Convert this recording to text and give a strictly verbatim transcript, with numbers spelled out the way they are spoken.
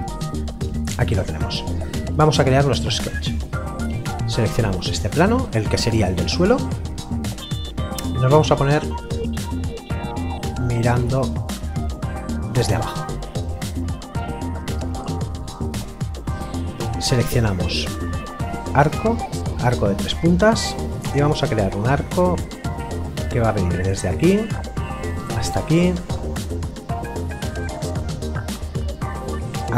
Aquí lo tenemos. Vamos a crear nuestro sketch. Seleccionamos este plano, el que sería el del suelo. Nos vamos a poner mirando desde abajo. Seleccionamos arco, arco de tres puntas, y vamos a crear un arco que va a venir desde aquí hasta aquí,